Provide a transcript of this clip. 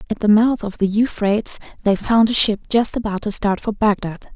At the mouth of the Euphrates, they found a ship just about to start for Baghdad.